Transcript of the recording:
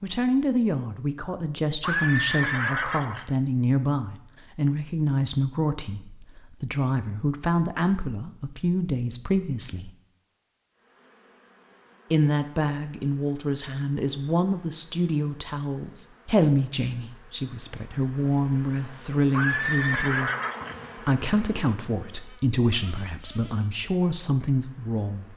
Returning to the yard, we caught a gesture from the chauffeur of a car standing nearby and recognized McGrorty, the driver who'd found the ampulla a few days previously. "In that bag in Walter's hand is one of the studio towels. Tell me, Jamie," she whispered, her warm breath thrilling through and through. "I can't account for it. Intuition, perhaps, but I'm sure something's wrong.